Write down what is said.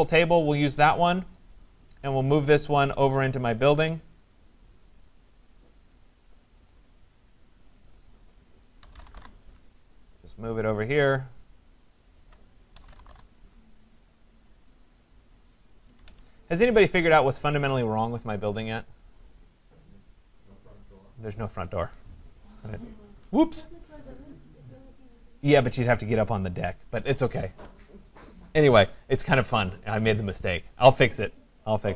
table, we'll use that one, and we'll move this one over into my building. Just move it over here. Has anybody figured out what's fundamentally wrong with my building yet? There's no front door. Right. Whoops. Yeah, but you'd have to get up on the deck, but it's okay. Anyway, it's kind of fun. I made the mistake. I'll fix it.